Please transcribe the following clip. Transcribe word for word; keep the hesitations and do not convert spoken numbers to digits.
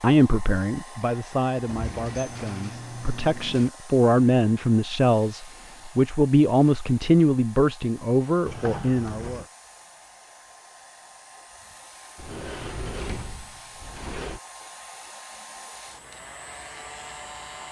I am preparing, by the side of my barbette guns, protection for our men from the shells, which will be almost continually bursting over or in our work.